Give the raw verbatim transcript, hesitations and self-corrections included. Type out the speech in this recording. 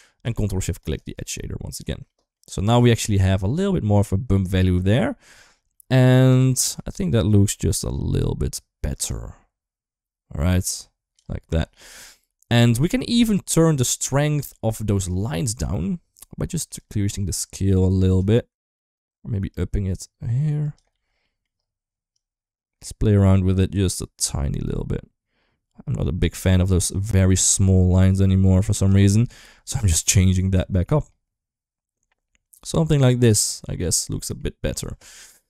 and control shift click the edge shader once again. So now we actually have a little bit more of a bump value there. And I think that looks just a little bit better. All right, like that. And we can even turn the strength of those lines down by just decreasing the scale a little bit. Or maybe upping it here. Let's play around with it just a tiny little bit. I'm not a big fan of those very small lines anymore for some reason. So I'm just changing that back up. Something like this, I guess, looks a bit better.